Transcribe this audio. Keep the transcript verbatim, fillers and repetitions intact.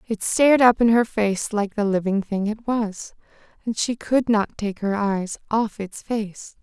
It stared up in her face like the living thing it was, and she could not take her eyes off its face.